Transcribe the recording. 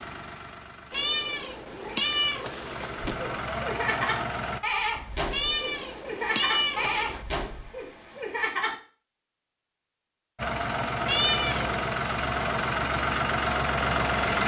(no speech)